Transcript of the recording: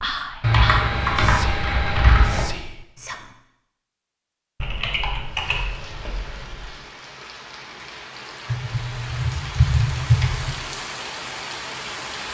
(no speech)